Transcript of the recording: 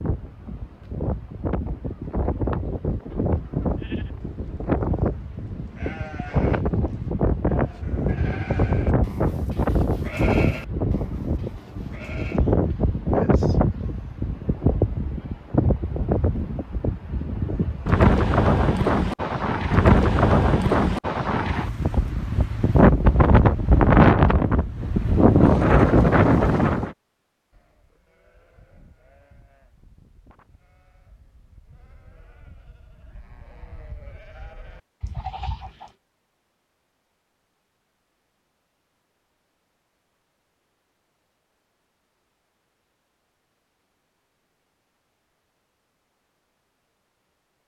(no speech)